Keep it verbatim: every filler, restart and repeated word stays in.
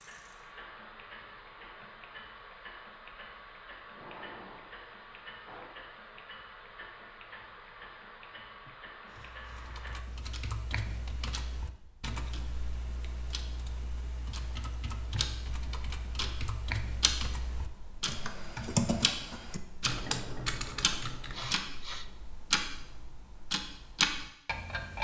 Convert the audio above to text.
(no speech)